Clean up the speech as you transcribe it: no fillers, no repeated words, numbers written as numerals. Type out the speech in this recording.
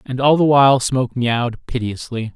And all the while Smoke meowed piteously.